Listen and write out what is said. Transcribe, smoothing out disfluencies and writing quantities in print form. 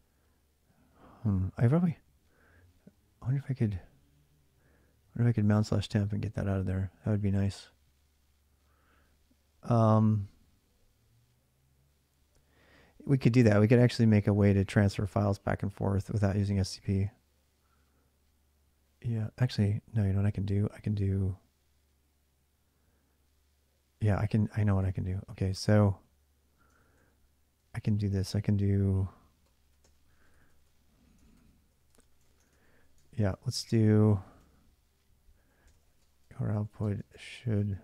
I wonder if I could mount/temp and get that out of there. That would be nice. We could do that. We could actually make a way to transfer files back and forth without using SCP. Yeah, actually, no, you know what I can do? Yeah, I know what I can do. Okay, so I can do this. Yeah, let's do our output should